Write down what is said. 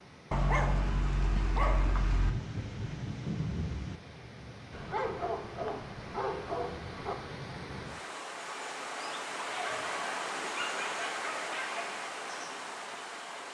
(no speech)